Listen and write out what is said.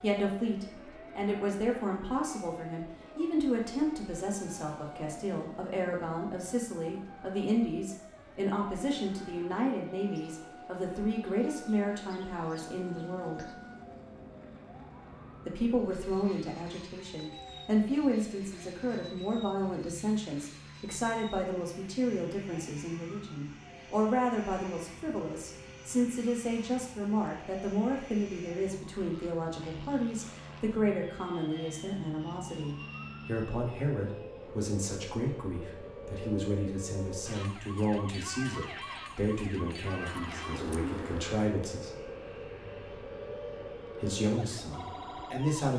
He had no fleet, and it was therefore impossible for him even to attempt to possess himself of Castile, of Aragon, of Sicily, of the Indies, in opposition to the united navies of the three greatest maritime powers in the world. The people were thrown into agitation, and few instances occurred of more violent dissensions excited by the most material differences in religion, or rather by the most frivolous, since it is a just remark that the more affinity there is between theological parties, the greater commonly is their animosity. Hereupon Herod was in such great grief that he was ready to send his son to Rome to Caesar, there to give an account of his wicked contrivances. His youngest son, and this out of